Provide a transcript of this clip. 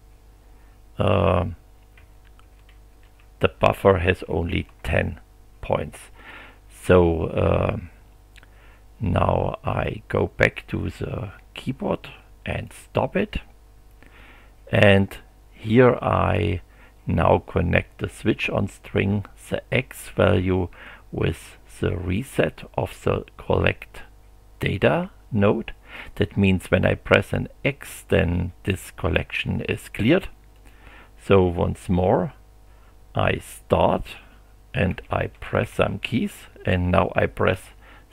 the buffer has only 10 points. So now I go back to the keyboard and stop it, and here I now connect the switch on string, the X value, with the reset of the collect data node. That means when I press an X, then this collection is cleared. So once more I start and I press some keys, and now I press